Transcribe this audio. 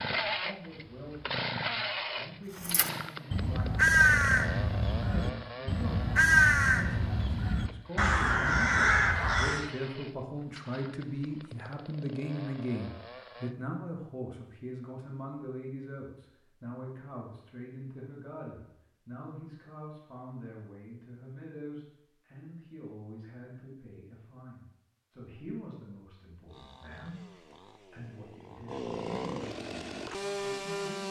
Try to be, it happened again and again. But now a horse appears got among the lady's oats. Now a cow strayed into her garden. Now his calves found their way to her meadows, and he always had to pay a fine. So he was the most important man. And what did he do?